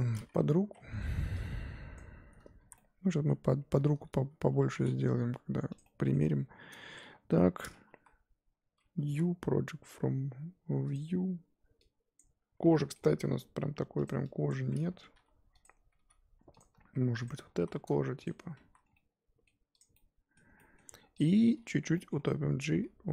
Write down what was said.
под руку. Может, мы под руку побольше сделаем, когда примерим. Так. View, project from view. Кожа, кстати, у нас прям такой прям кожи нет. Может быть, вот эта кожа типа. И чуть-чуть утопим G.